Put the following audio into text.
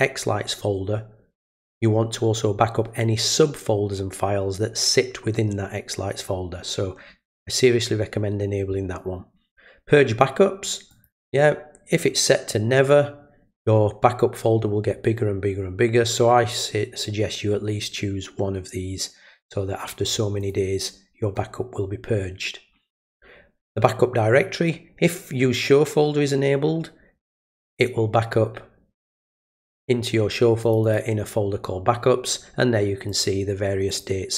Xlights folder, you want to also back up any subfolders and files that sit within that Xlights folder. So I seriously recommend enabling that one. Purge backups. Yeah, if it's set to never, your backup folder will get bigger and bigger and bigger. So I suggest you at least choose one of these so that after so many days, your backup will be purged. The backup directory, if use show folder is enabled, it will back up into your show folder in a folder called backups, and there you can see the various dates